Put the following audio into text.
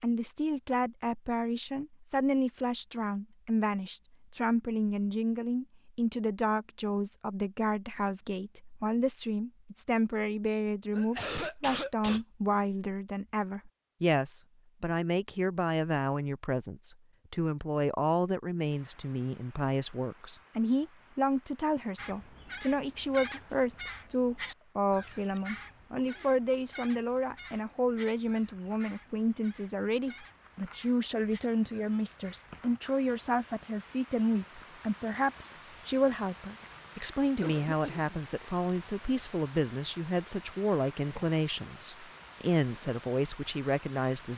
and the steel-clad apparition suddenly flashed round and vanished, trampling and jingling, into the dark jaws of the guard-house gate, while the stream, its temporary barrier removed, flashed on wilder than ever. Yes, but I make hereby a vow in your presence, to employ all that remains to me in pious works. And he longed to tell her so, to know if she was hurt too. Oh, Philemon, only 4 days from the Laura, and a whole regiment of women acquaintances are ready. But you shall return to your mistress, and throw yourself at her feet and weep, and perhaps she will help us. Explain to me how it happens that following so peaceful a business you had such warlike inclinations. In, said a voice which he recognized as